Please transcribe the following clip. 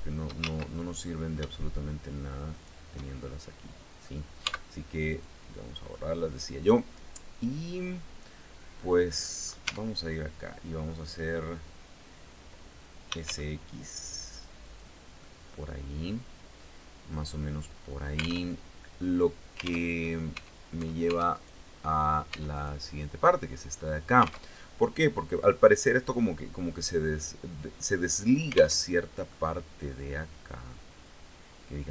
que no nos sirven de absolutamente nada teniéndolas aquí, ¿sí? Así que vamos a borrarlas, decía yo, y pues vamos a ir acá y vamos a hacer SX por ahí, más o menos por ahí, lo que me lleva a la siguiente parte, que es esta de acá. ¿Por qué? Porque al parecer esto como que se desliga cierta parte de acá, que